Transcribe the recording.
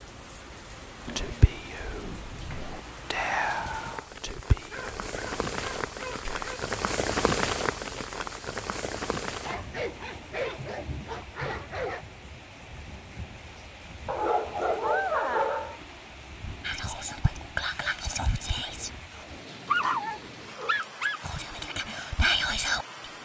to be you, dare to be you.